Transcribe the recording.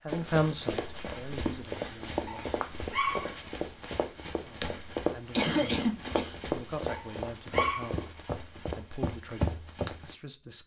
Having found the site, barely visible and of the sun, Lukasek reloaded his pistol and pulled the trigger. Astra's